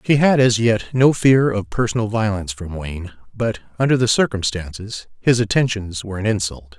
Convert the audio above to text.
He had as yet no fear of personal violence from Wayne, but under the circumstances, his attentions were an insult.